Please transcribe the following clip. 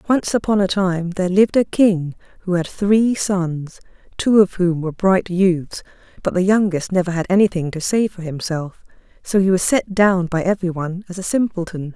Once upon a time there lived a king who had 3 sons, 2 of whom were bright youths, but the youngest never had anything to say for himself, so he was set down by everyone as a simpleton.